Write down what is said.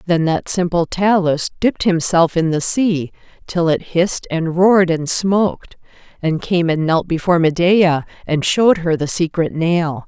Then that simple Talus dipped himself in the sea, till it hissed and roared and smoked, and came and knelt before Medea, and showed her the secret nail.